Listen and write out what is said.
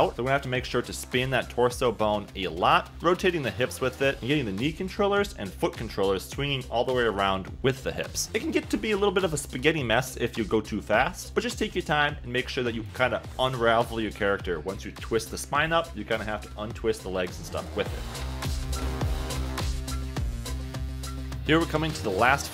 So we're gonna have to make sure to spin that torso bone a lot, rotating the hips with it, and getting the knee controllers and foot controllers swinging all the way around with the hips. It can get to be a little bit of a spaghetti mess if you go too fast, but just take your time and make sure that you kind of unravel your character. Once you twist the spine up, you kind of have to untwist the legs and stuff with it. Here we're coming to the last